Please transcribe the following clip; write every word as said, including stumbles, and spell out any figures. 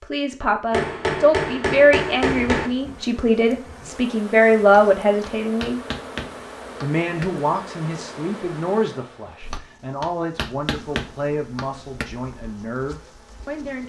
Please, Papa, don't be very angry with me, she pleaded, speaking very low and hesitatingly. The man who walks in his sleep ignores the flesh and all its wonderful play of muscle, joint, and nerve. When they're in